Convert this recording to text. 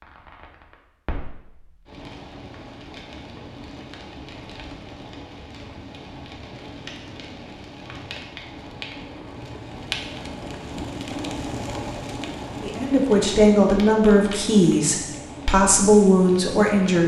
Of which dangled a number of keys, possible wounds or injuries.